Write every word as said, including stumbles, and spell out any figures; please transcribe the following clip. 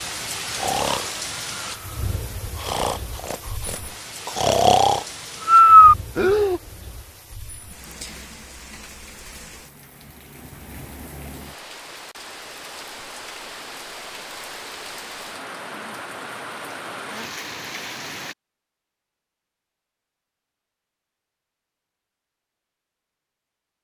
(no speech)